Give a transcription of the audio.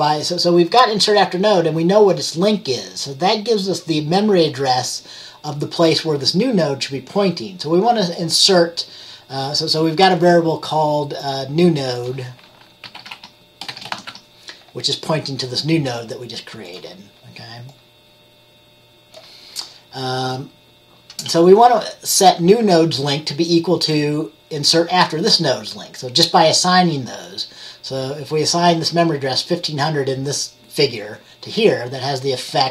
So we've got insert after node, and we know what its link is. So that gives us the memory address of the place where this new node should be pointing. So we want to insert, so we've got a variable called new node, which is pointing to this new node that we just created. Okay. So we want to set new node's link to be equal to insert after this node's link. So just by assigning those. So if we assign this memory address 1500 in this figure to here, that has the effect